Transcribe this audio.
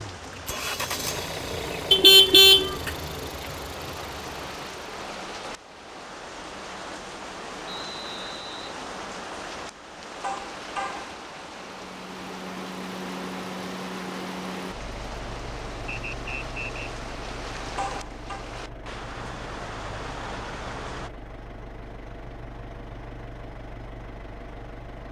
(no speech)